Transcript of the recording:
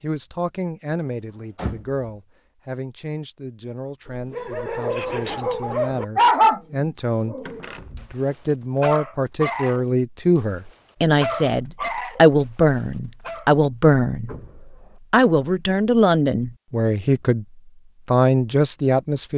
He was talking animatedly to the girl, having changed the general trend of the conversation to a manner and tone directed more particularly to her. And I said, I will burn. I will burn. I will return to London, where he could find just the atmosphere